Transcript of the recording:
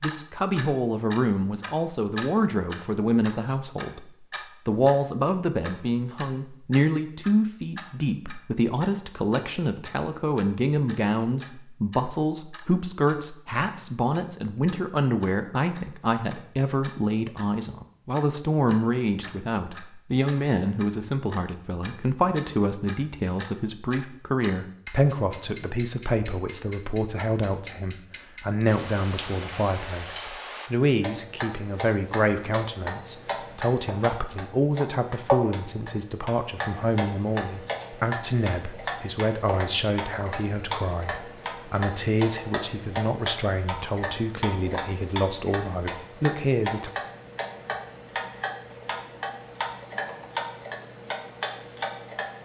This cubbyhole of a room was also the wardrobe for the women of the household, the walls above the bed being hung nearly 2 feet deep with the oddest collection of calico and gingham gowns, bustles, hoop skirts, hats, bonnets, and winter underwear I think I had ever laid eyes on. While the storm raged without, the young man, who was a simple-hearted fellow, confided to us the details of his brief career. Pencroft took the piece of paper which the reporter held out to him, and knelt down before the fireplace. Louise, keeping a very grave countenance, told him rapidly all that had befallen since his departure from home in the morning. As to Neb, his red eyes showed how he had cried, and the tears which he could not restrain told too clearly that he had lost all hope. Look here,